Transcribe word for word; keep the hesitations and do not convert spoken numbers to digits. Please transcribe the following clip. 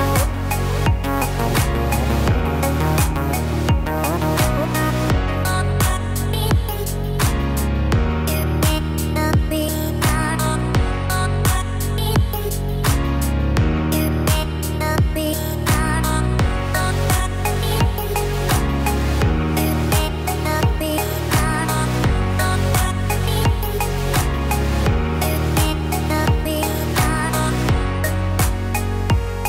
(no speech)